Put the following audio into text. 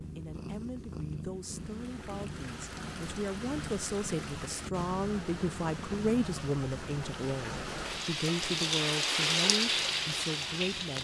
in an eminent degree those sterling qualities which we are wont to associate with the strong, dignified, courageous woman of ancient Rome, who gave to the world so many and so great men